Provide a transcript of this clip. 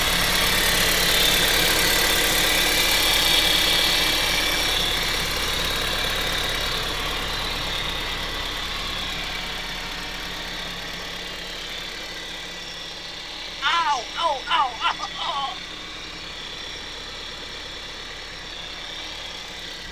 (no speech)